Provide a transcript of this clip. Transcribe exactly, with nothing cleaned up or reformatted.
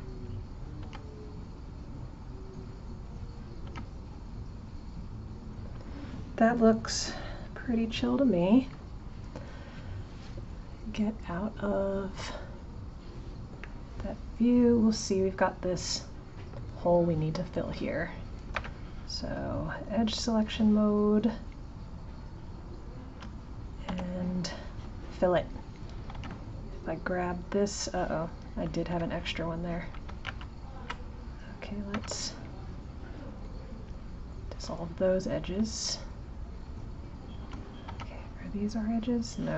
That looks pretty chill to me. Get out of that view. We'll see, we've got this hole we need to fill here. So edge selection mode and fill it. If I grab this, uh-oh, I did have an extra one there. Okay, let's dissolve those edges. Okay, are these our edges? No.